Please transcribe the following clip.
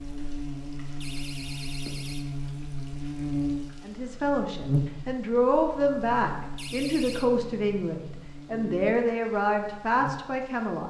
and his fellowship, and drove them back into the coast of England, and there they arrived fast by Camelot.